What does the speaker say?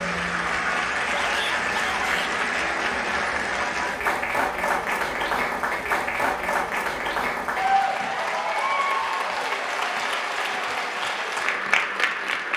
(no speech)